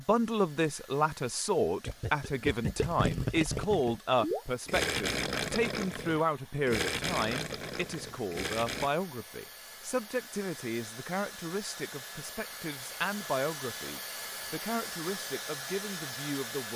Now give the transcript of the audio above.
bundle of this latter sort at a given time is called a perspective. Taken throughout a period of time, it is called a biography. Subjectivity is the characteristic of perspectives and biographies, the characteristic of giving the view of the world